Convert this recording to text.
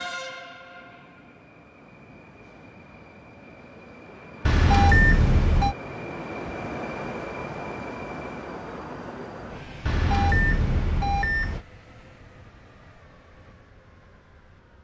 (no speech)